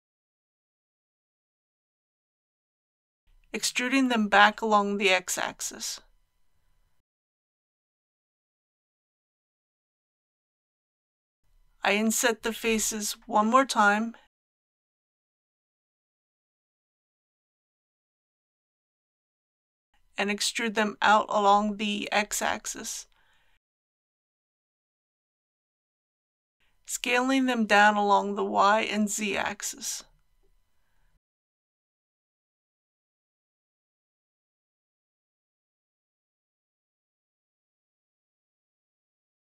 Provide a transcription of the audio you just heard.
extruding them back along the x-axis. I inset the faces one more time and extrude them out along the x-axis, scaling them down along the y and z axis.